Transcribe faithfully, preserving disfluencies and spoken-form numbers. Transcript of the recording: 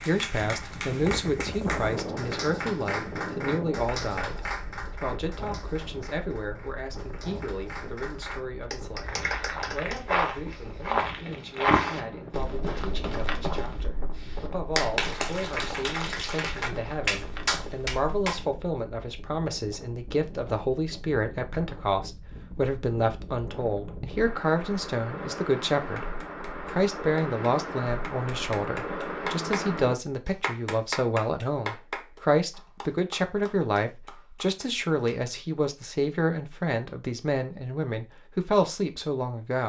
Years passed, and those who had seen Christ in his earthly life had nearly all died, while Gentile Christians everywhere were asking eagerly for the written story of his life. To write out very briefly every experience you ever had involving the teaching of this chapter. Above all, the story of our Savior's ascension into heaven, and the marvelous fulfillment of his promises in the gift of the Holy Spirit at Pentecost, would have been left untold. And here carved in stone is the Good Shepherd, Christ bearing the lost lamb on his shoulder, just as he does in the picture you love so well at home. Christ, the Good Shepherd of your life, just as surely as he was the Saviour and friend of these men and women who fell asleep so long ago.